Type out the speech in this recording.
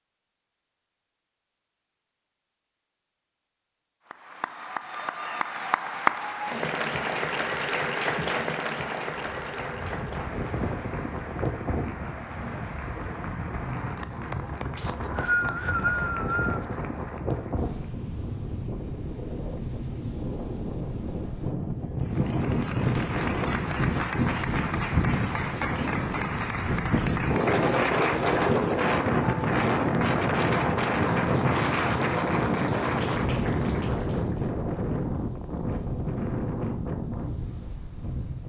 (no speech)